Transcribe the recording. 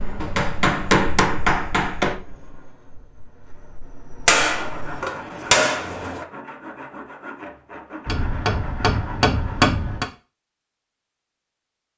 (no speech)